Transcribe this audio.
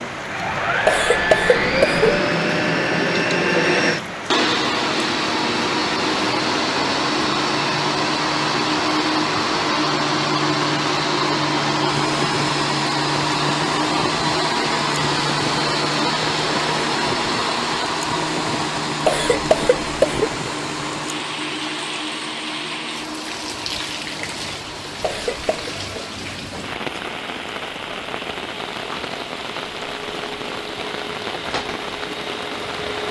(no speech)